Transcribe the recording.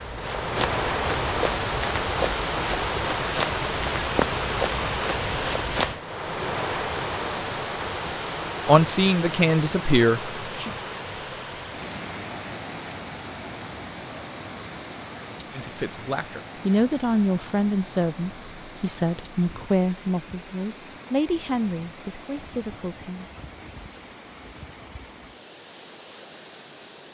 On seeing the can disappear, into fits of laughter. You know that I'm your friend and servant, he said in a queer, muffled voice. Lady Henry, with great difficulty,